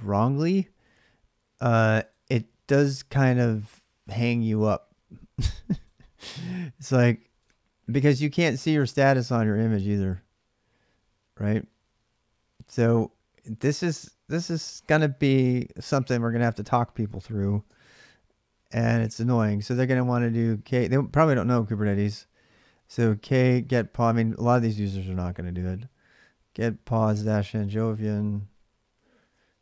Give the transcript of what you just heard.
wrongly, it does kind of hang you up. It's like, because you can't see your status on your image either, right? So this is going to be something we're going to have to talk people through, and it's annoying. So they're going to want to do K. They probably don't know Kubernetes. So K get pause. I mean, a lot of these users are not going to do it. Get pause -Jovian